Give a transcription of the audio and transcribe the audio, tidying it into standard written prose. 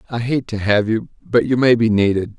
I hate to have you, but you may be needed.